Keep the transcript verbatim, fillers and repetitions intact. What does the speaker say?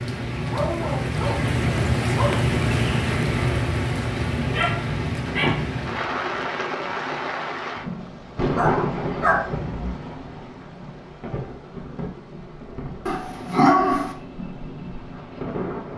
(no speech)